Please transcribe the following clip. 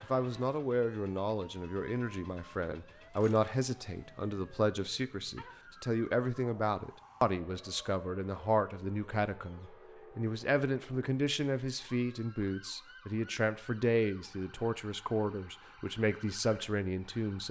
If I was not aware of your knowledge and of your energy, my friend, I would not hesitate, under the pledge of secrecy, to tell you everything about it. The body was discovered in the heart of the new catacomb, and it was evident from the condition of his feet and boots that he had tramped for days through the tortuous corridors which make these subterranean tombs